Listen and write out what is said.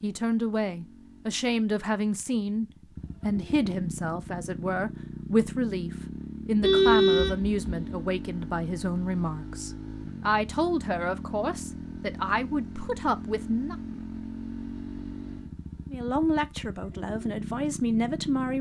He turned away, ashamed of having seen, and hid himself, as it were, with relief, in the clamor of amusement awakened by his own remarks. I told her, of course, that I would put up with nothing. A long lecture about love and advised me never to marry